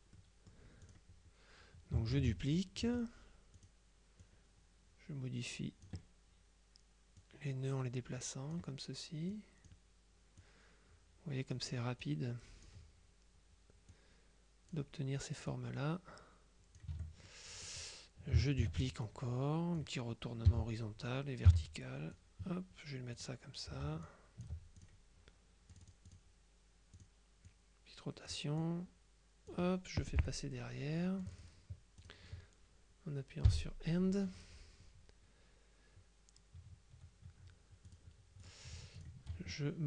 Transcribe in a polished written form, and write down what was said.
Donc je duplique, je modifie les nœuds en les déplaçant comme ceci. Vous voyez comme c'est rapide d'obtenir ces formes-là. Je duplique encore, un petit retournement horizontal et vertical. Hop, je vais le mettre ça comme ça. Petite rotation. Hop, je fais passer derrière. En appuyant sur End. Je